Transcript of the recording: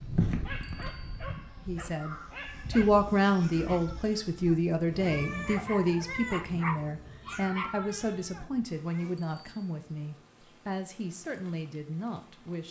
he said, "to walk round the old place with you the other day, before these people came there, and I was so disappointed when you would not come with me," as he certainly did not wish